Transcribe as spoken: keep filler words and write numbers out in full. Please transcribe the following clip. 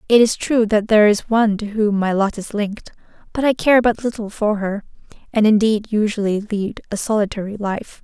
It is true that there is one to whom my lot is linked, but I care but little for her, and indeed usually lead a solitary life.